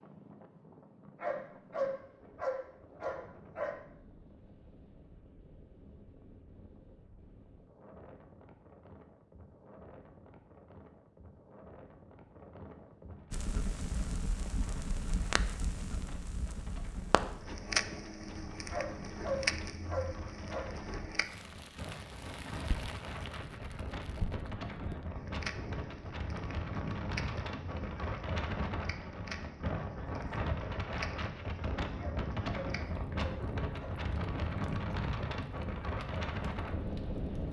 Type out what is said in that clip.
(no speech)